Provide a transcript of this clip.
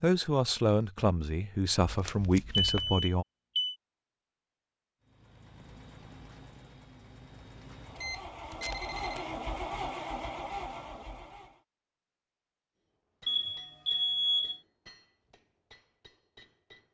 Those who are slow and clumsy, who suffer from weakness of body or